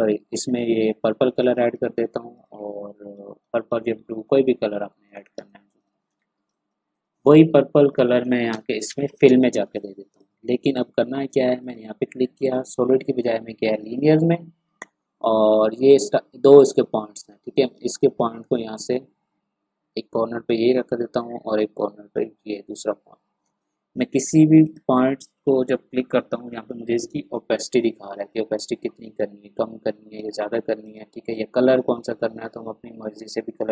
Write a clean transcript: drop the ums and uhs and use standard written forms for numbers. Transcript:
Sorry इसमें ये purple colour add कर देता हूँ और पर्पल या ब्लू कोई भी कलर आपने ऐड करना है, वही पर्पल कलर मैं यहाँ के इसमें फिल में जाके दे देता हूँ। लेकिन अब करना है क्या है, मैंने यहाँ पे क्लिक किया, सॉलिड की बजाय में क्या है लीनियर में, और ये दो इसके पॉइंट्स हैं, ठीक है। इसके पॉइंट को यहाँ से एक कॉर्नर पे ये रख देता हूँ और एक कॉर्नर पे ये दूसरा पॉइंट। मैं किसी भी पॉइंट को जब क्लिक करता हूँ यहाँ पे मुझे इसकी ओपेसिटी दिखा रहा है कि ओपेसिटी कितनी करनी है, कम करनी है या ज़्यादा करनी है, ठीक है। या कलर कौन सा करना है तो हम अपनी मर्ज़ी से भी कलर